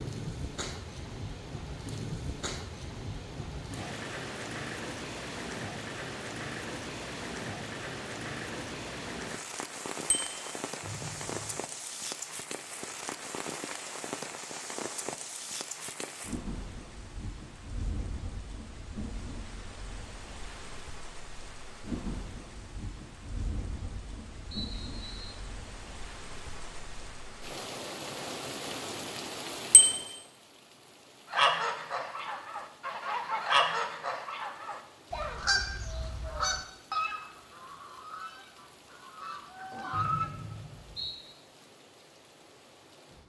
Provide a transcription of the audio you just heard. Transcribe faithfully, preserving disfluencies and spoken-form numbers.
(no speech)